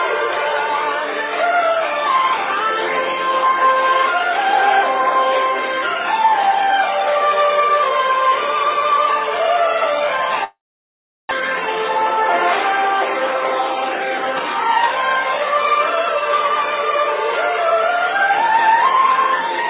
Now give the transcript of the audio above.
(no speech)